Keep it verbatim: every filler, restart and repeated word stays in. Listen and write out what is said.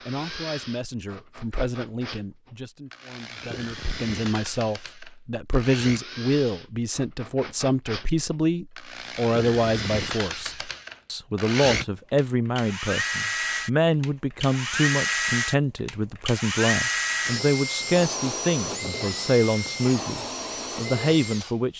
An authorized messenger from President Lincoln just informed Governor Pickens and myself that provisions will be sent to Fort Sumter peaceably or otherwise by force. With the lot of every married person, men would become too much contented with the present life, and they would scarcely think, as they sail on smoothly, of the haven for which